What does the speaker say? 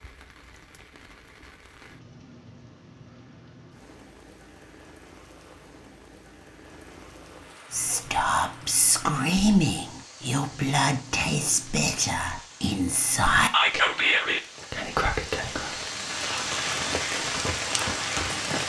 Stop screaming. Your blood tastes better inside. I can bear it. Danny Crockett.